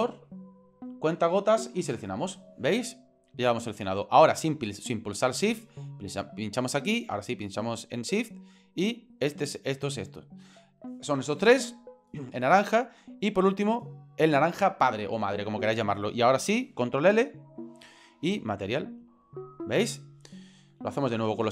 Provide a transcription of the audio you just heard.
cuentagotas y seleccionamos. ¿Veis? Ya lo hemos seleccionado. Ahora sin pulsar Shift, pinchamos aquí. Ahora sí, pinchamos en Shift. Y esto es esto. Son estos tres en naranja. Y por último, el naranja padre o madre, como queráis llamarlo. Y ahora sí, control L y material. ¿Veis? Lo hacemos de nuevo con los